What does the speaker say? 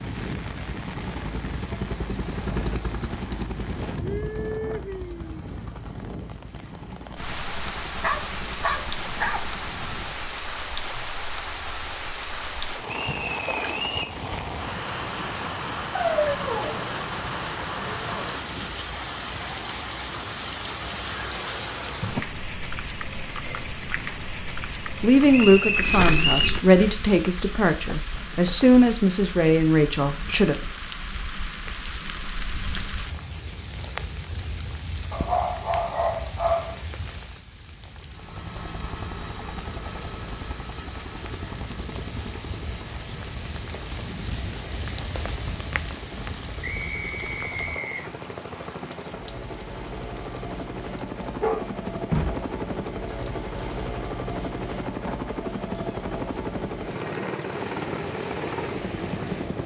Leaving Luke at the farmhouse, ready to take his departure, as soon as Mrs. Ray and Rachel should have.